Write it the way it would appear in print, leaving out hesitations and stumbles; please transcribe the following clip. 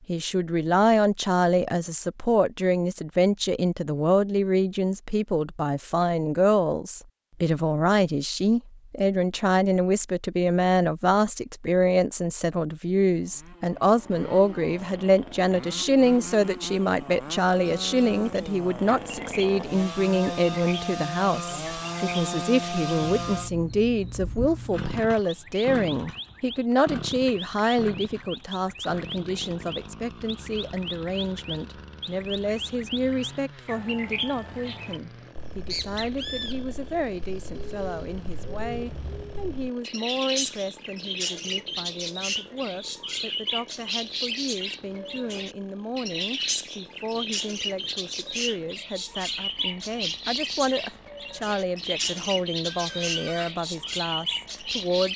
He should rely on Charlie as a support during this adventure into the worldly regions peopled by fine girls. "Bit of all right, is she?" Edwin tried in a whisper to be a man of vast experience and settled views. And Osmond Orgreave had lent Janet a shilling so that she might bet Charlie a shilling that he would not succeed in bringing Edwin to the house. It was as if he were witnessing deeds of wilful, perilous daring. He could not achieve highly difficult tasks under conditions of expectancy and derangement. Nevertheless, his new respect for him did not weaken. He decided that he was a very decent fellow in his way, and he was more impressed than he would admit by the amount of work that the doctor had for years been doing in the morning before his intellectual superiors had sat up in bed. "I just wanted..." Charlie objected, holding the bottle in the air above his glass towards